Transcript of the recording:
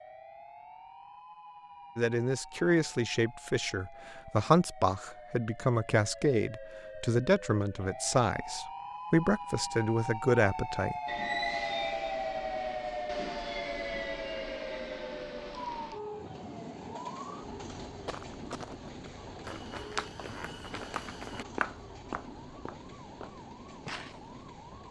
that in this curiously shaped fissure, the Hansbach had become a cascade, to the detriment of its size. We breakfasted with a good appetite.